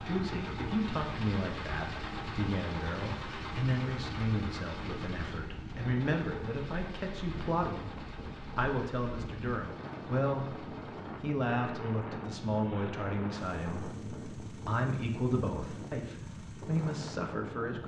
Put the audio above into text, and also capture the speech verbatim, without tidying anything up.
Juicy, if you talk to me like that, began the girl, and then restrained himself with an effort. And remember that if I catch you plotting, I will tell Mister Durham. Well, he laughed and looked at the small boy trotting beside him. I'm equal to both. Life. He must suffer for his